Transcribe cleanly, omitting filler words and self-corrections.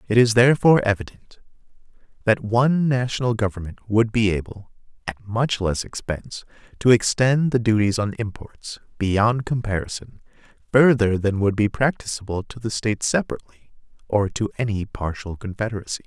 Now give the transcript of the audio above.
It is therefore evident that one national government would be able, at much less expense, to extend the duties on imports, beyond comparison, further than would be practicable to the states separately, or to any partial confederacy.